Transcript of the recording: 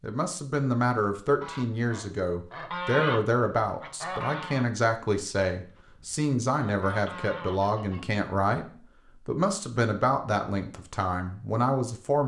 It must have been the matter of 13 years ago, there or thereabouts, but I can't exactly say, seeing's I never have kept a log and can't write, but must have been about that length of time, when I was a foreman